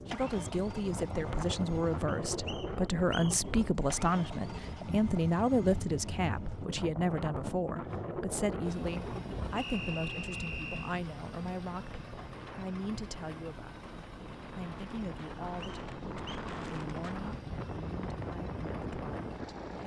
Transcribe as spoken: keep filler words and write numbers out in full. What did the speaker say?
She felt as guilty as if their positions were reversed, but to her unspeakable astonishment, Anthony not only lifted his cap, which he had never done before, but said easily, "I think the most interesting people I know are my rock people, and I mean to tell you about them. I am thinking of you all the time, in the morning, at noontime, and at twilight.